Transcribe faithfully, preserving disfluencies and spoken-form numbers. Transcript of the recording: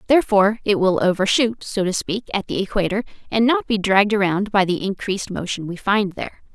Therefore, it will overshoot, so to speak, at the equator and not be dragged around by the increased motion we find there.